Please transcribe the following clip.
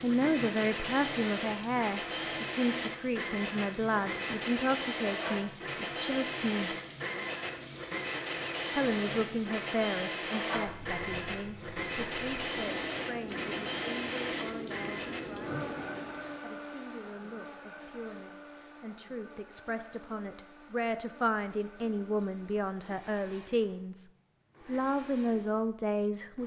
I know the very perfume of her hair. It seems to creep into my blood. It intoxicates me. It chokes me. Helen was looking her fairest and best that evening. Her sweet face framed with a single orange had a singular look of pureness and truth expressed upon it, rare to find in any woman beyond her early teens. Love in those old days was